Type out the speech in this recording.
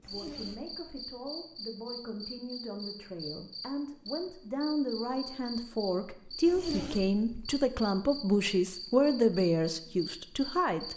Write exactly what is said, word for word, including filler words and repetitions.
What to make of it all, the boy continued on the trail and went down the right-hand fork till he came to the clump of bushes where the bears used to hide.